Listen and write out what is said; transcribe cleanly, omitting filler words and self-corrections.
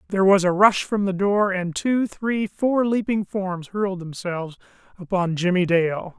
There was a rush from the door, and 2, 3, 4 leaping forms hurled themselves upon Jimmie Dale.